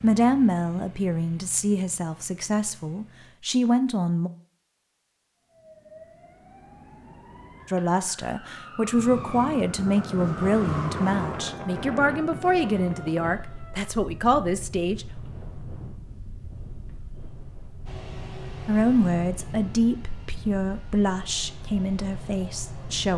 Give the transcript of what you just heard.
Madame Mel appearing to see herself successful, she went on for luster, which was required to make you a brilliant match. Make your bargain before you get into the arc. That's what we call this stage. Her own words, a deep, pure blush came into her face, showing